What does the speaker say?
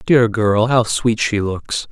Dear girl, how sweet she looks.